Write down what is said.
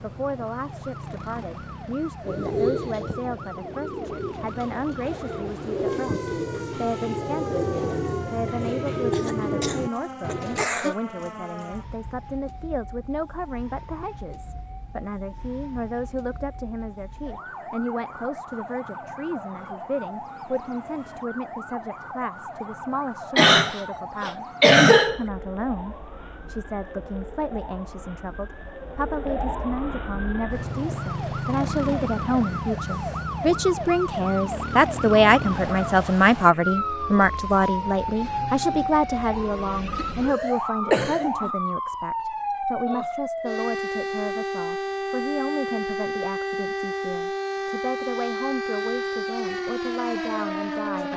Before the last ships departed, news came that those who had sailed by the first ship had been ungraciously received at rest. They had been scant with food, they had been able to obtain neither pay nor clothing, for winter was setting in, they slept in the fields with no covering but the hedges. But neither he nor those who looked up to him as their chief, and who went close to the verge of treason at his bidding, would consent to admit the subject class to the smallest share of political power. "I'm out alone," she said, looking slightly anxious and troubled. "Papa laid his commands upon me never to do so, but I shall leave it at home in future." "Riches bring cares. That's the way I comfort myself in my poverty," remarked Lottie lightly. "I shall be glad to have you along, and hope you will find it pleasanter than you expect. But we must trust the Lord to take care of us all, for He only can prevent the accidents you fear. To beg their way home through a wasted land, or to lie down and die